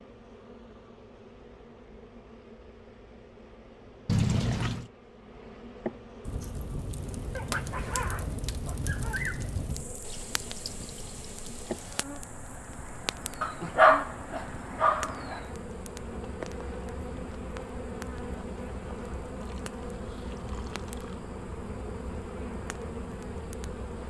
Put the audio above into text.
(no speech)